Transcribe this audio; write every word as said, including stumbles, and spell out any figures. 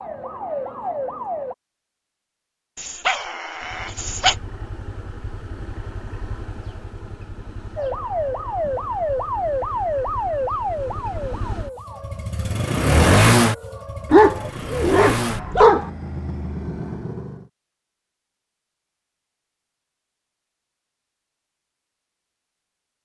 (no speech)